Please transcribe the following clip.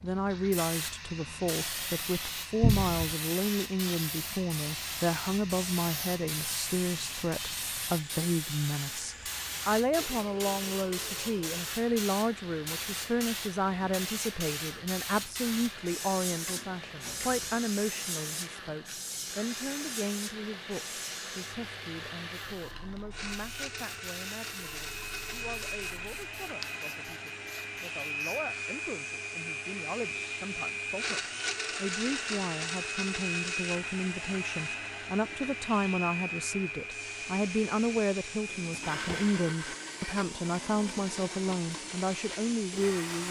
Then I realized to the full that with 4 miles of lonely England before me, there hung above my head a mysterious threat, a vague menace. I lay upon a long, low settee in a fairly large room which was furnished as I had anticipated in an absolutely oriental fashion. Quite unemotionally he spoke, then turned again to his book, his history and report in the most matter-of-fact way imaginable. He was a devoted scholar, with a lower influences in his genealogy, sometimes faltering. A brief wire had contained the welcome invitation, and up to the time when I had received it, I had been unaware that Hilton was back in England. At Hampton I found myself alone, and I should only weary you